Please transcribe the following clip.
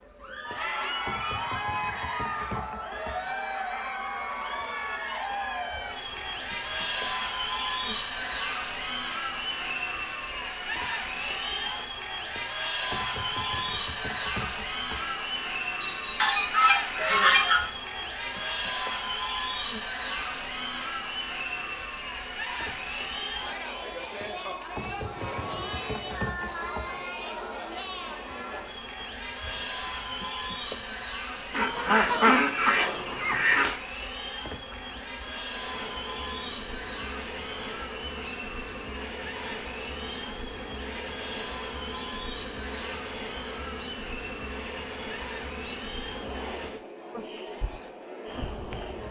(no speech)